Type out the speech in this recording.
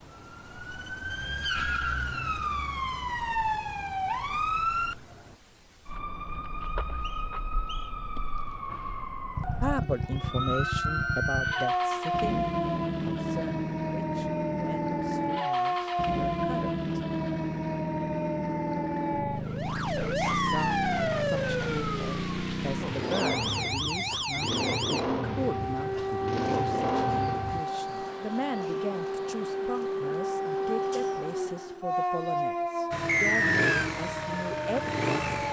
For information about that city, observe which random streamers were colored. Such people as the girl in Yusma would be cool enough to ignore such an invitation. The men began to choose partners and take their places for the Polonaise. Gradually, as he knew everyone,